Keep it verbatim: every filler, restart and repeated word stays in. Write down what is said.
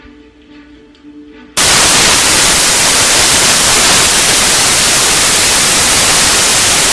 (no speech)